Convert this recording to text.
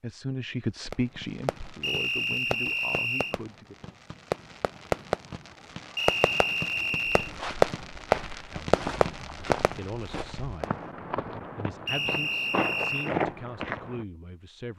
As soon as she could speak, she implored the wind to do all he could to get her. In Hollis's side, and his absence seemed to cast a gloom over several